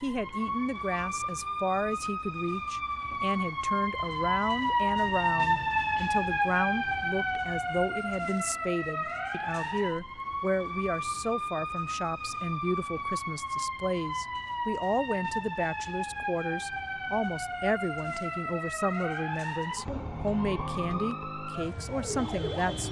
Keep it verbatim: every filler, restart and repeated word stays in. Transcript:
He had eaten the grass as far as he could reach and had turned around and around until the ground looked as though it had been spaded. Out here, where we are so far from shops and beautiful Christmas displays, we all went to the bachelor's quarters, almost everyone taking over some little remembrance, homemade candy, cakes, or something of that sort.